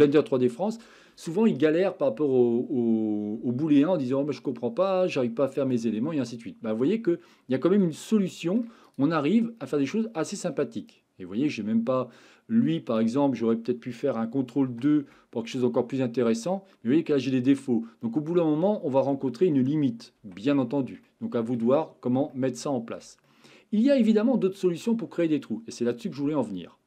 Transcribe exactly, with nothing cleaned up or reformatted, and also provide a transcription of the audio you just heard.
Le Tour de France, souvent ils galèrent par rapport au, au, au bouléen en disant oh, « je ne comprends pas, j'arrive pas à faire mes éléments » et ainsi de suite. Bah, vous voyez qu'il y a quand même une solution, on arrive à faire des choses assez sympathiques. Et vous voyez, j'ai même pas... Lui, par exemple, j'aurais peut-être pu faire un contrôle deux pour quelque chose d'encore plus intéressant. Mais vous voyez que là, j'ai des défauts. Donc au bout d'un moment, on va rencontrer une limite, bien entendu. Donc à vous de voir comment mettre ça en place. Il y a évidemment d'autres solutions pour créer des trous. Et c'est là-dessus que je voulais en venir.